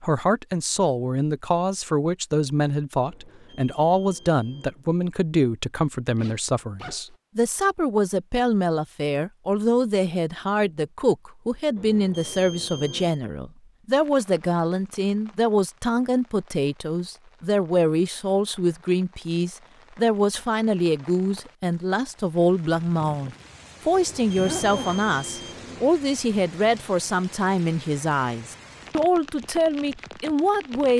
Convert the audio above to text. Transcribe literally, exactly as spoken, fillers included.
Her heart and soul were in the cause for which those men had fought, and all was done that woman could do to comfort them in their sufferings. The supper was a pell-mell affair, although they had hired the cook, who had been in the service of a general. There was the galantine, there was tongue and potatoes, there were rissoles with green peas, there was finally a goose, and last of all blancmange. Foisting yourself on us, all this he had read for some time in his eyes. All to tell me in what way